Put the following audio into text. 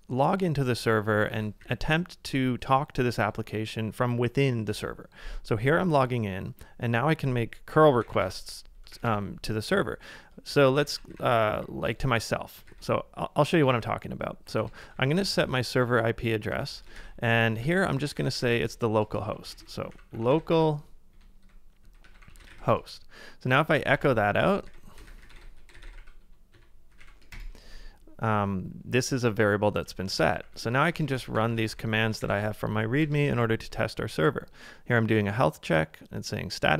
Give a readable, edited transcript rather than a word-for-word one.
log into the server and attempt to talk to this application from within the server. So here I'm logging in, and now I can make curl requests to the server. So let's like to myself. So I'll show you what I'm talking about. So I'm going to set my server IP address, and here I'm just going to say it's the local host. So local host. So now if I echo that out, this is a variable that's been set. So now I can just run these commands that I have from my README in order to test our server. Here I'm doing a health check and saying status